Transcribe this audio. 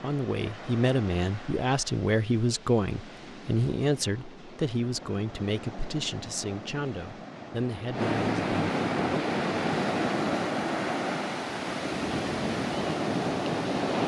On the way, he met a man who asked him where he was going, and he answered that he was going to make a petition to sing Chando. Then the headman was gone.